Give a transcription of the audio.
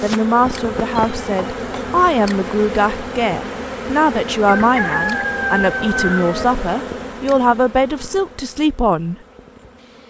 Then the master of the house said, "I am the Gruagach Gaire. Now that you are my man, and have eaten your supper, you'll have a bed of silk to sleep on."